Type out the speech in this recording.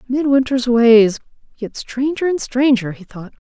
Midwinter's ways get stranger and stranger, he thought.